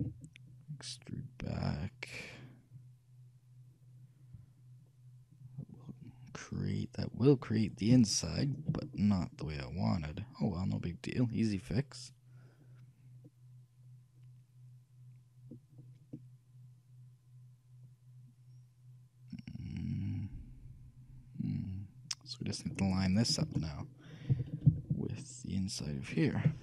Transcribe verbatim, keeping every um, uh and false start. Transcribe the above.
Extrude back. Create that will create the inside, but not the way I wanted. Oh well, no big deal. Easy fix. Mm. Mm. So we just need to line this up now with the inside of here.